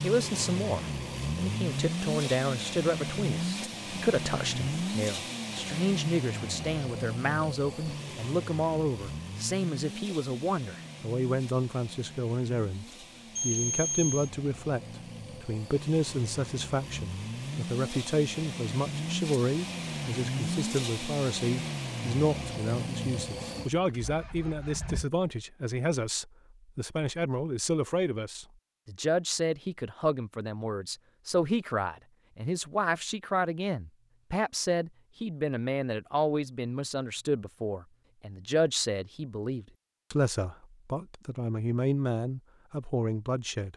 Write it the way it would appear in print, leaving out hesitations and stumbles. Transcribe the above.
He listened some more. Then he came tiptoeing down and stood right between us. He could have touched him. No. Strange niggers would stand with their mouths open and look him all over, same as if he was a wonder. Away went Don Francisco on his errand, using Captain Blood to reflect, between bitterness and satisfaction, that a reputation for as much chivalry as is consistent with piracy is not without its uses. Which argues that, even at this disadvantage, as he has us, the Spanish admiral is still afraid of us. The judge said he could hug him for them words, so he cried, and his wife, she cried again. Pap said he'd been a man that had always been misunderstood before, and the judge said he believed it. Lesser, but that I'm a humane man, abhorring bloodshed.